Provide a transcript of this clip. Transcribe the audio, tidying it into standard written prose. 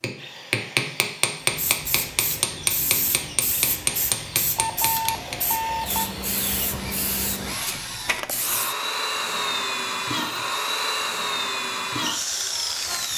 (no speech)